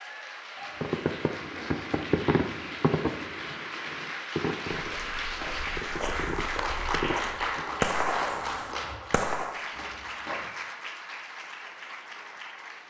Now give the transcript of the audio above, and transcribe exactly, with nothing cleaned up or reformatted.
(no speech)